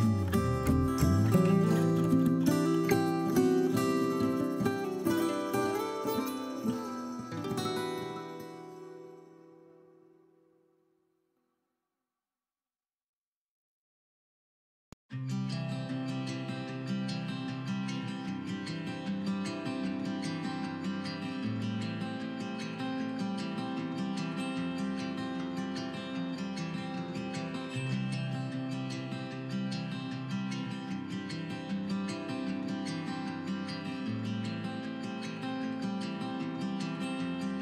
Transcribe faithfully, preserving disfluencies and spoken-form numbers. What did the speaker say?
(no speech)